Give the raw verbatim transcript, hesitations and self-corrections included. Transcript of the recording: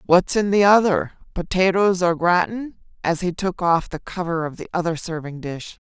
What's in the other? Potatoes au gratin?" as he took off the cover of the other serving dish.